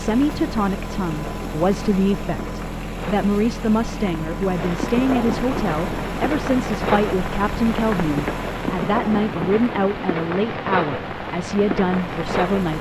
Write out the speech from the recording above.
semi-Teutonic tongue was to the effect that Maurice the Mustanger, who had been staying at his hotel ever since his fight with Captain Calhoun, had that night ridden out at a late hour, as he had done for several nights